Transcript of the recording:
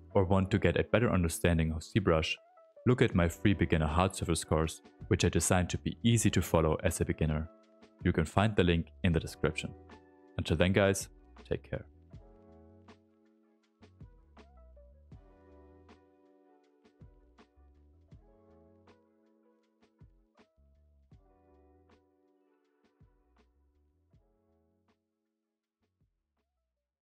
or want to get a better understanding of ZBrush, look at my free beginner hard surface course, which I designed to be easy to follow as a beginner. You can find the link in the description. Until then guys, take care.